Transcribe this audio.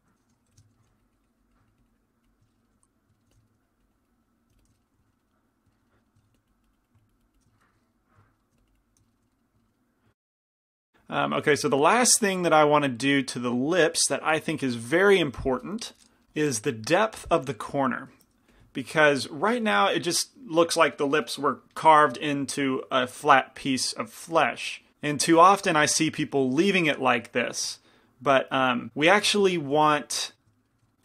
Okay, so the last thing that I want to do to the lips that I think is very important is the depth of the corner. Because right now it just looks like the lips were carved into a flat piece of flesh. And too often I see people leaving it like this. But we actually want